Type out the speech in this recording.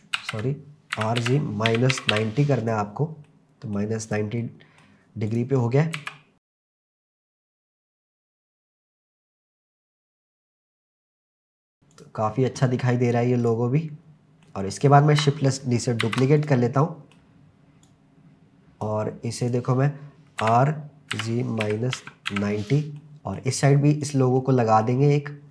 RG -90 करना है आपको, तो -90 डिग्री पे हो गया। तो काफ़ी अच्छा दिखाई दे रहा है ये लोगो भी। और इसके बाद मैं Shift+D से डुप्लीकेट कर लेता हूँ और इसे देखो मैं RG -90 और इस साइड भी इस लोगो को लगा देंगे एक।